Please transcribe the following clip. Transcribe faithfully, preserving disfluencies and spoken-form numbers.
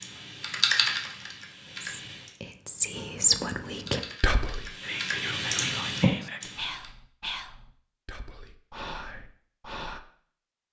It sees what we can. W. L. L. W. I. I.